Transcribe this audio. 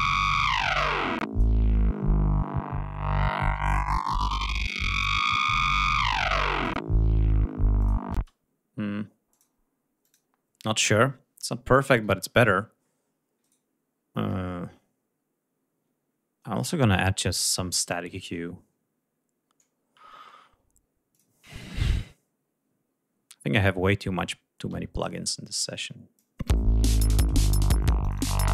Not sure. It's not perfect, but it's better. I'm also gonna add just some static EQ. I think I have way too many plugins in this session.